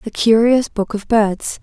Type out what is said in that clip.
The Curious Book of Birds.